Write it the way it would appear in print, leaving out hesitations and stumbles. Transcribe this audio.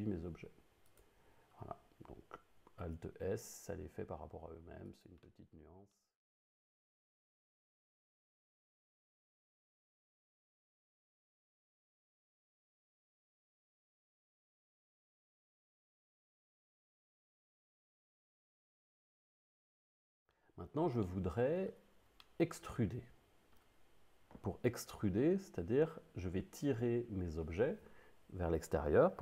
mes objets. Voilà, donc Alt-S, ça les fait par rapport à eux-mêmes, c'est une petite nuance. Maintenant, je voudrais extruder. Pour extruder, c'est-à-dire je vais tirer mes objets vers l'extérieur.